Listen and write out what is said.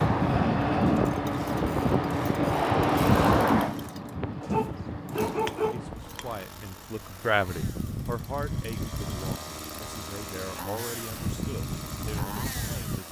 Quiet and flip of gravity. Her heart ached with longing. Mrs. Adair already understood. There was a claim that